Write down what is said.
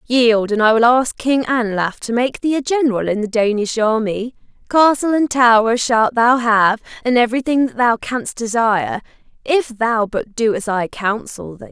Yield, and I will ask King Anlaf to make thee a general in the Danish army. Castle and tower shalt thou have, and everything that thou canst desire, if thou but do as I counsel thee.